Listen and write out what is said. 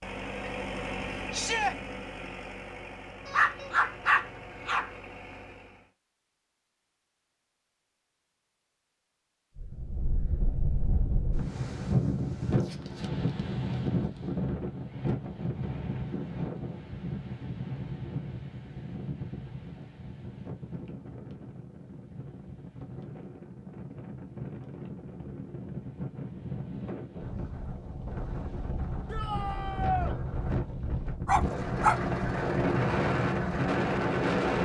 Shit!